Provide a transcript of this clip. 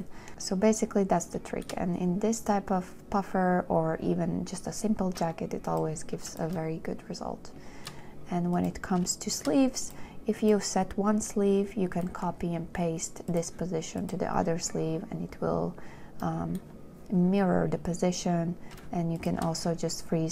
So basically that's the trick, and in this type of puffer or even just a simple jacket, it always gives a very good result. And when it comes to sleeves, if you set one sleeve, you can copy and paste this position to the other sleeve, and it will mirror the position, and you can also just freeze